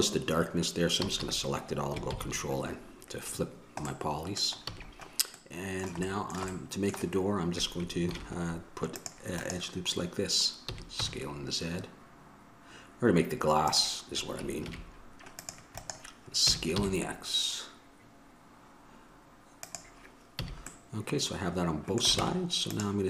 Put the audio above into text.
The darkness there, so I'm just going to select it all and go Control N to flip my polys. And now to make the door, I'm just going to put edge loops like this, scale in the Z. Or to make the glass is what I mean. Scale in the X. Okay, so I have that on both sides. So now I'm going to